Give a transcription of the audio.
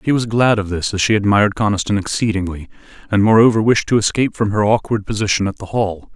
He was glad of this, as she admired Conniston exceedingly, and moreover wished to escape from her awkward position at the Hall.